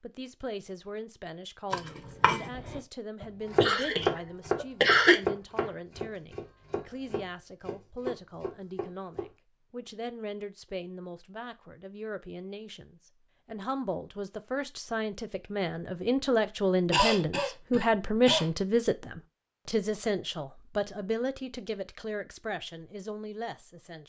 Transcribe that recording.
But these places were in Spanish colonies, and access to them had been forbidden by the mischievous and intolerant tyranny, ecclesiastical, political, and economic, which then rendered Spain the most backward of European nations. And Humboldt was the first scientific man of intellectual independence who had permission to visit them. 'Tis essential, but ability to give it clear expression is only less essential.